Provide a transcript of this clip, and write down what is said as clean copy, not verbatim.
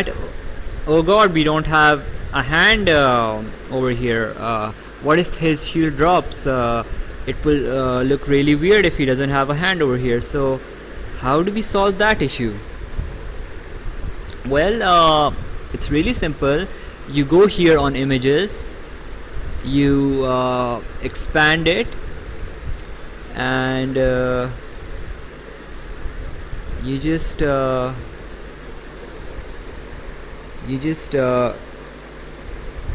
Oh god, we don't have a hand over here. What if his shield drops? It will look really weird if he doesn't have a hand over here. So how do we solve that issue? Well, it's really simple. You go here on images, you expand it, and you just